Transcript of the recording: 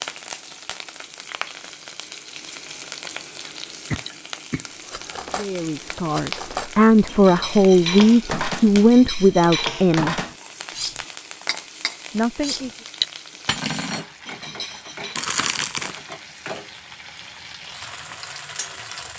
Very stark. And for a whole week he went without any. Nothing is...